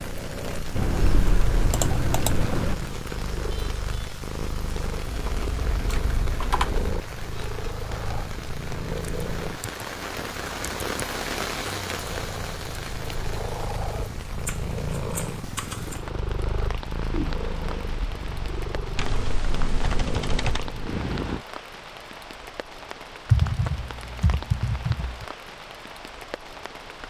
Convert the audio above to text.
(no speech)